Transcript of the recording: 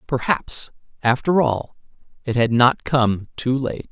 Perhaps, after all, it had not come too late.